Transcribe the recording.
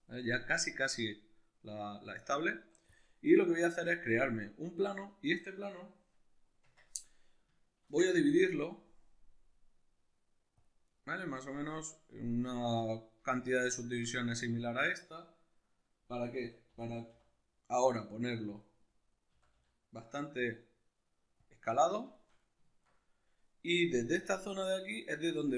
ya casi la estable. Y lo que voy a hacer es crearme un plano, y este plano voy a dividirlo, ¿vale? Más o menos una cantidad de subdivisiones similar a esta. ¿Para qué? Para ahora ponerlo bastante escalado, y desde esta zona de aquí es de donde